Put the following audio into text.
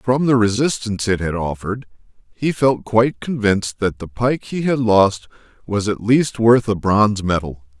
From the resistance it had offered, he felt quite convinced that the pike he had lost was at least worth a bronze medal.